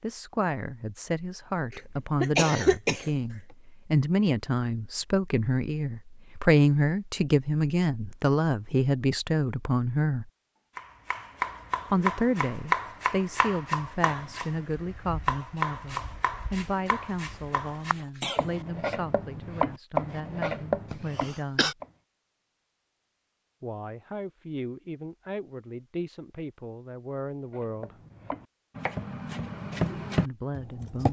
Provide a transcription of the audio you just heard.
This squire had set his heart upon the daughter of the King, and many a time spoke in her ear, praying her to give him again the love he had bestowed upon her. On the third day they sealed them fast in a goodly coffin of marble, and by the counsel of all men laid them softly to rest on that mountain where they died. Why, how few even outwardly decent people there were in the world! And blood and bone